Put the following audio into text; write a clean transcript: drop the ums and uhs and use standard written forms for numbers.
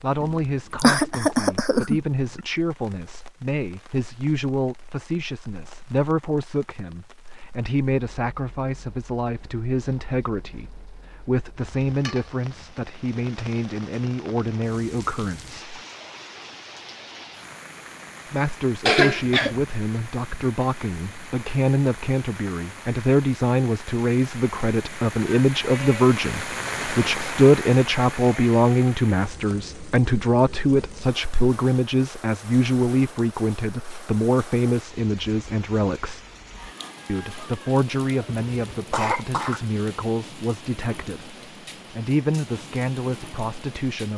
Not only his constancy, but even his cheerfulness, nay, his usual facetiousness, never forsook him, and he made a sacrifice of his life to his integrity, with the same indifference that he maintained in any ordinary occurrence. Masters associated with him Dr. Bocking, the Canon of Canterbury, and their design was to raise the credit of an image of the Virgin, which stood in a chapel belonging to Masters, and to draw to it such pilgrimages as usually frequented the more famous images and relics. The forgery of many of the prophetess's miracles was detected, and even the scandalous prostitution of